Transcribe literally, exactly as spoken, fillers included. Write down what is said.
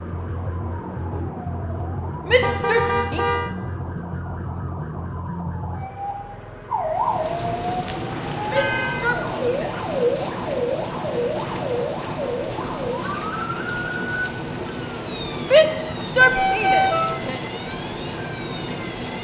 Mister Pink. Mister Pink. Mister Penis.